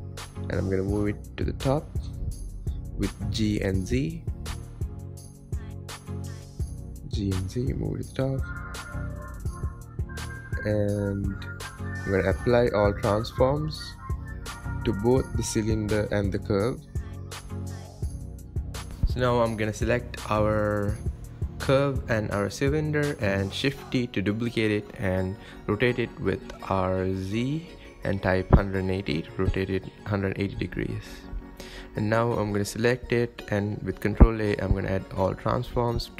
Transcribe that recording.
and I'm gonna move it to the top with G and Z. Move it to the top, and I'm going to apply all transforms to both the cylinder and the curve. So now I'm going to select our curve and our cylinder and Shift T to duplicate it and rotate it with our Z and type 180 to rotate it 180 degrees. And now I'm going to select it, and with Ctrl A I'm going to add all transforms